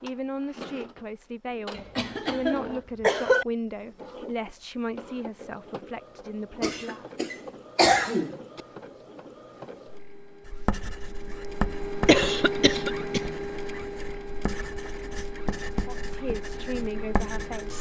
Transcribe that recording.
even on the street closely veiled. She would not look at a shop window, lest she might see herself reflected in the plate glass. Hot tears streaming over her face.